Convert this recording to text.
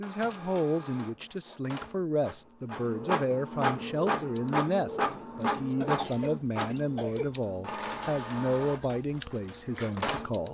have holes in which to slink for rest. The birds of air find shelter in the nest. But he, the Son of Man and Lord of all, has no abiding place his own to call.